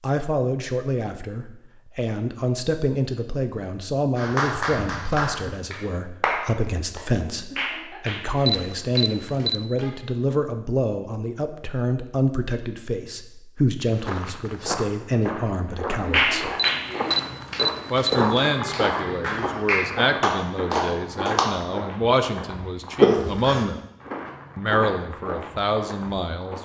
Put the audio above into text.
I followed shortly after, and, on stepping into the playground, saw my little friend plastered, as it were, up against the fence, and Conway standing in front of him ready to deliver a blow on the upturned, unprotected face, whose gentleness would have stayed any arm but a coward's. Western land speculators were as active in those days as now, and Washington was chief among them. Maryland for 1,000 miles